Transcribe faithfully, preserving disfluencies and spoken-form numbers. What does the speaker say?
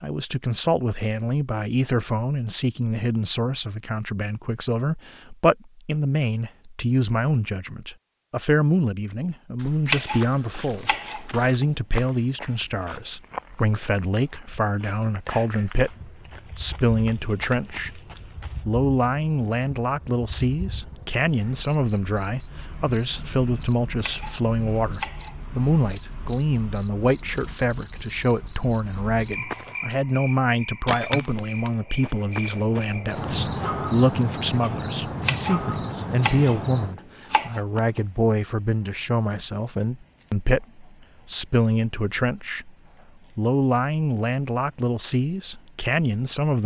I was to consult with Hanley by etherphone in seeking the hidden source of the contraband quicksilver, but, in the main, to use my own judgment. A fair moonlit evening, a moon just beyond the full, rising to pale the eastern stars. Ring-fed lake, far down in a cauldron pit, spilling into a trench. Low-lying, landlocked little seas, canyons, some of them dry, others filled with tumultuous, flowing water. The moonlight gleamed on the white shirt fabric to show it torn and ragged. I had no mind to pry openly among the people of these lowland depths, looking for smugglers, and see things, and be a woman. A ragged boy forbidden to show myself, and pit, spilling into a trench. Low-lying, landlocked little seas, canyons, some of them